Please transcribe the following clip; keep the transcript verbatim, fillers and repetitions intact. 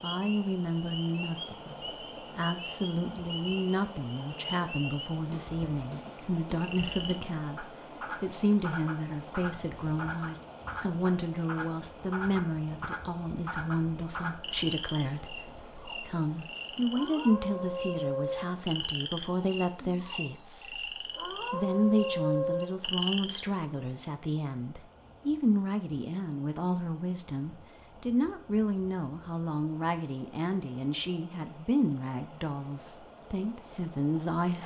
I remember nothing, absolutely nothing which happened before this evening. In the darkness of the cab, it seemed to him that her face had grown white. I want to go whilst the memory of it all is wonderful, she declared. Come. He waited until the theater was half empty before they left their seats. Then they joined the little throng of stragglers at the end. Even Raggedy Ann, with all her wisdom, did not really know how long Raggedy Andy and she had been rag dolls. Thank heavens I